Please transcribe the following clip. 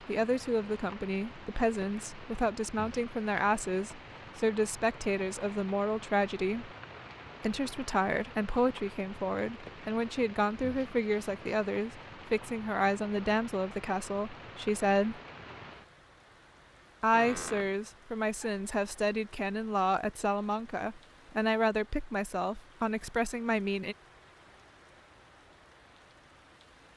The other two of the company, the peasants, without dismounting from their asses, served as spectators of the mortal tragedy. Interest retired, and Poetry came forward, and when she had gone through her figures like the others, fixing her eyes on the damsel of the castle, she said, I, sirs, for my sins have studied canon law at Salamanca, and I rather pique myself on expressing my meaning